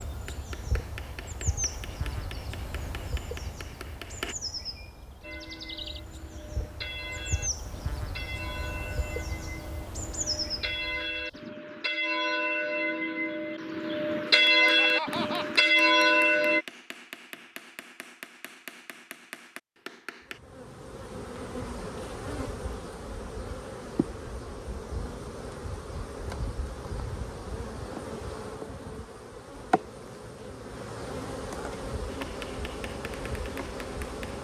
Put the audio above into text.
(no speech)